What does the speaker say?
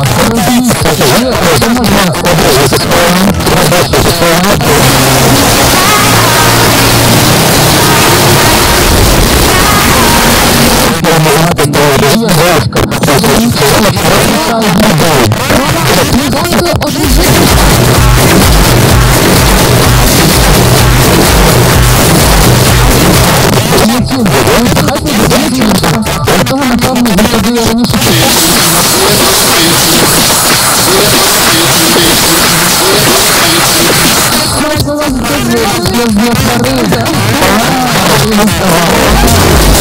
(no speech)